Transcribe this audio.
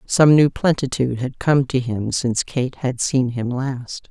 Some new plenitude had come to him since Kate had seen him last.